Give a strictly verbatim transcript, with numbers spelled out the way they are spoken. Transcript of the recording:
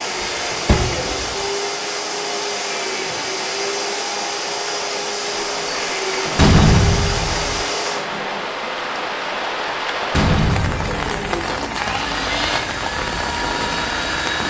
(no speech)